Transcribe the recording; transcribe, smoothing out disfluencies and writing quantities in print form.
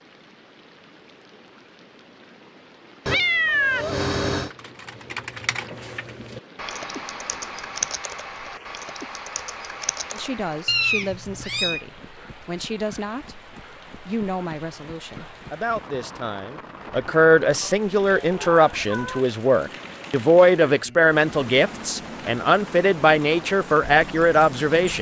She does, she lives in security. When she does not, you know my resolution. About this time occurred a singular interruption to his work, devoid of experimental gifts and unfitted by nature for accurate observation.